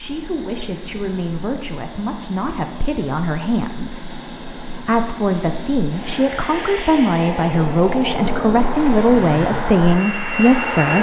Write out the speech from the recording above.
She who wishes to remain virtuous must not have pity on her hands. As for Zéphine, she had conquered Benoît by her roguish and caressing little way of saying, "Yes, sir,"